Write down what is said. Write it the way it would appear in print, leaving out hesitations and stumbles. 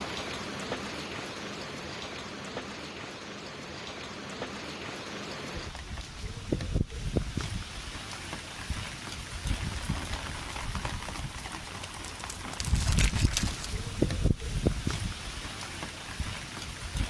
(no speech)